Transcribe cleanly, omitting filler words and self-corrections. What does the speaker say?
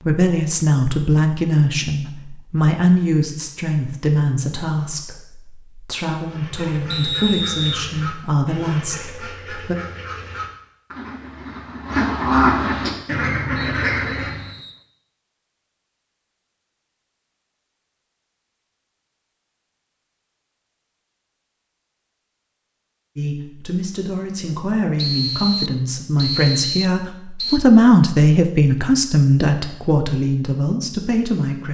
Rebellious now to blank inertion, My unused strength demands a task. Travel and toil and full exertion Are the last. To Mr. Dorrit's inquiring in confidence of my friends here, what amount they have been accustomed at quarterly intervals to pay to my credit.